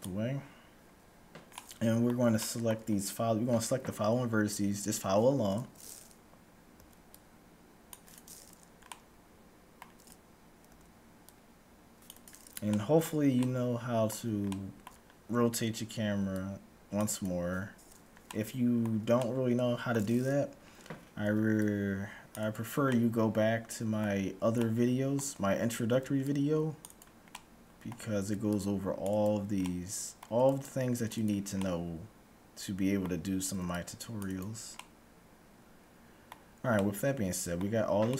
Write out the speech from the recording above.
the way. And we're going to select these files. We're going to select the following vertices. Just follow along. And hopefully you know how to rotate your camera once more. If you don't really know how to do that, I prefer you go back to my other videos, my introductory video, because it goes over all of the things that you need to know to be able to do some of my tutorials. Alright, with that being said, we got all those